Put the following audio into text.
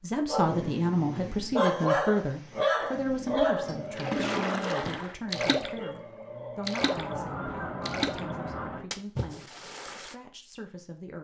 Zeb saw that the animal had proceeded no further, for there was another set of tracks showing where it had returned to the trail, though not by the same way. Tendrils of a creeping plant, the scratched surface of the earth